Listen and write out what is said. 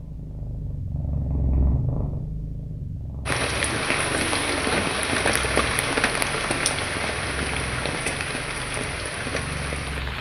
(no speech)